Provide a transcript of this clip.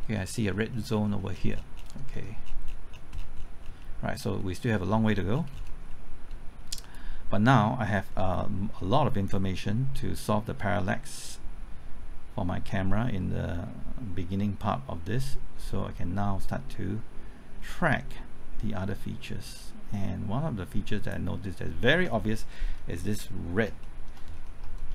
Okay, I see a red zone over here. Okay, right, so we still have a long way to go, but now I have a lot of information to solve the parallax for my camera in the beginning part of this, so I can now start to track the other features. And one of the features that I noticed that's very obvious is this red